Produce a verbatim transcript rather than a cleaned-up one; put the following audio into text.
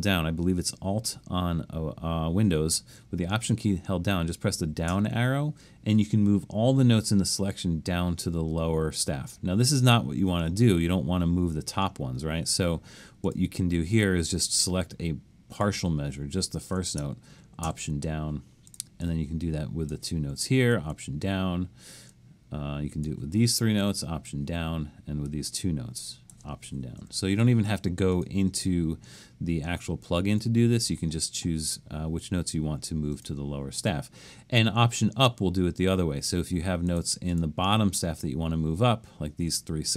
down, I believe it's Alt on uh, uh, Windows, with the Option key held down, just press the down arrow and you can move all the notes in the selection down to the lower staff. Now this is not what you want to do. You don't want to move the top ones, right? So what you can do here is just select a partial measure, just the first note, Option down, and then you can do that with the two notes here, Option down. Uh, you can do it with these three notes, Option down, and with these two notes, Option down. So you don't even have to go into the actual plugin to do this. You can just choose uh, which notes you want to move to the lower staff. And Option up will do it the other way. So if you have notes in the bottom staff that you want to move up, like these three